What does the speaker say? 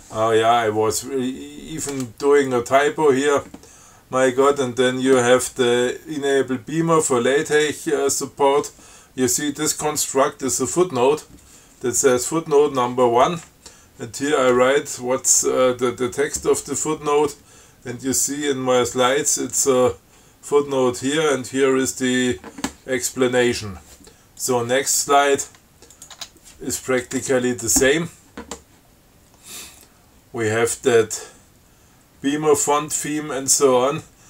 Oh yeah, I was even doing a typo here. My God, and then you have the enable beamer for LaTeX support. You see this construct is a footnote that says footnote number 1. And here I write what's the text of the footnote. And you see in my slides it's a footnote here, and here is the explanation. So next slide is practically the same. We have that Beamer font theme and so on.